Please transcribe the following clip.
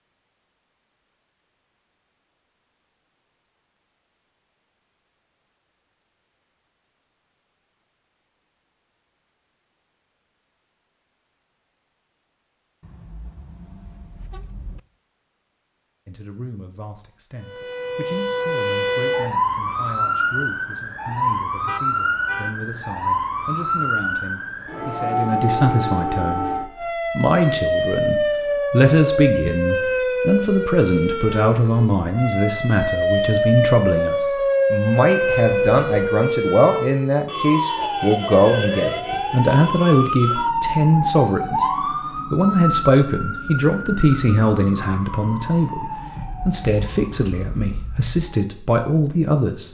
entered a room of vast extent, which in its form and great length and high-arched roof was like the nave of a cathedral. Then with a sigh, and looking around him, he said in a dissatisfied tone, "My children, let us begin, and for the present put out of our minds this matter which has been troubling us." "Might have done," I grunted. "Well, in that case, we'll go and get it." And add that I would give 10 sovereigns. But when I had spoken, he dropped the piece he held in his hand upon the table, and stared fixedly at me, assisted by all the others.